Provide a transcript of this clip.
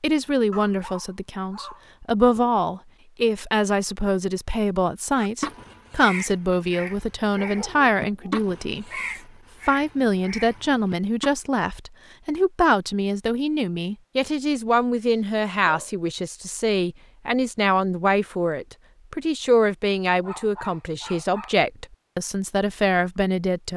"It is really wonderful," said the Count. "Above all, if, as I suppose, it is payable at sight." "Come," said Beauville, with a tone of entire incredulity. 5 million to that gentleman who just left, and who bowed to me as though he knew me." "Yet it is one within her house he wishes to see, and is now on the way for it, pretty sure of being able to accomplish his object." "Since that affair of Benedetto,